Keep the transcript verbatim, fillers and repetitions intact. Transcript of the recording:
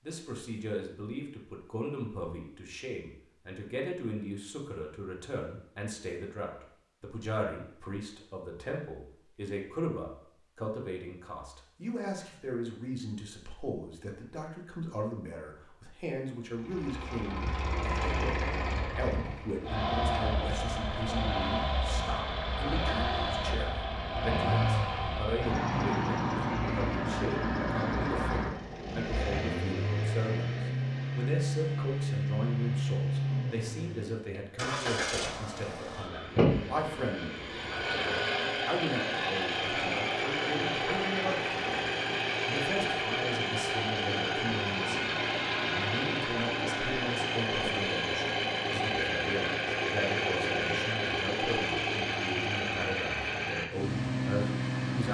This procedure is believed to put Gondam Pavi to shame and to get it to induce Sukara to return and stay the drought. The Pujari, priest of the temple, is a Kuruba, cultivating caste. You ask if there is reason to suppose that the doctor comes out of the matter with hands which are really as clean as Ellen, who had been time restlessly pacing the room, stopped and returned to his chair. Then glanced, Parayu created a public shade accompanied the funeral and performed the funeral ceremonies. With their silk coats and drawing room shawls, they seemed as if they had come to a court instead of a combat. My friend, I do not know. The first fires of this thing were the communities, and the meaning came up as painless or personal emotion, as he could realize that it was an addition to help them in creating a paradigm, their own earth, whose